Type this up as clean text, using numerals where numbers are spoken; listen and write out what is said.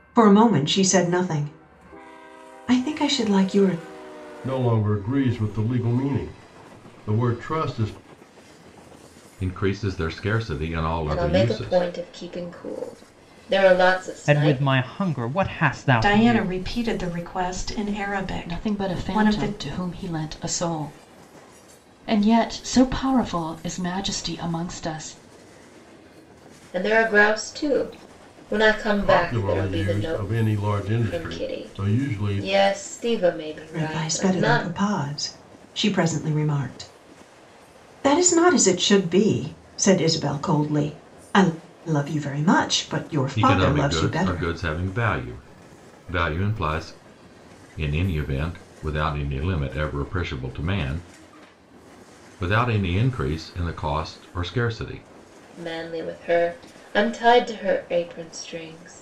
For a moment she said nothing. I think I should like your... No longer agrees with the legal meaning. The word trust is... increases their scarcity in all other uses. And I'll make a point of keeping cool. There are lots of snipes. And with my hunger, what hast thou? Diana repeated the request in Arabic. Nothing but a phantom to whom he lent a soul. And yet, so powerful is majesty amongst us. And there are grouse too. When I come back, there'll be the note of any large industry. From Kitty. So usually... Yes, Steva may be right. Advice better than papa's, she presently remarked. That is not as it should be, said Isabel coldly. I love you very much, but your father loves you better. Economic goods having value. Value implies, in any event, without any limit ever appreciable to man, without any increase in the cost or scarcity. Manly with her, I'm tied to her apron strings.